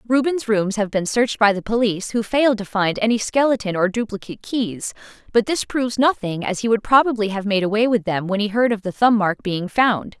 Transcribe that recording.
Ruben's rooms have been searched by the police, who failed to find any skeleton or duplicate keys, but this proves nothing, as he would probably have made away with them when he heard of the thumb mark being found.